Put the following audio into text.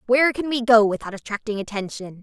Where can we go without attracting attention?